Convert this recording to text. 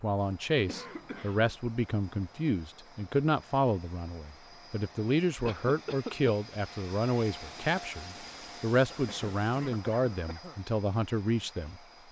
while on chase, the rest would become confused and could not follow the runaway. But if the leaders were hurt or killed after the runaways were captured, the rest would surround and guard them until the hunter reached them.